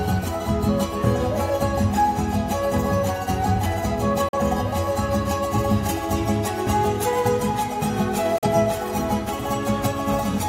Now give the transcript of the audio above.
(no speech)